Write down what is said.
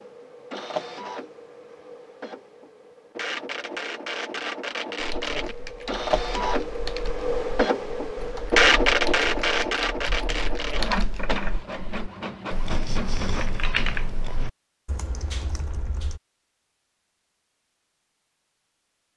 (no speech)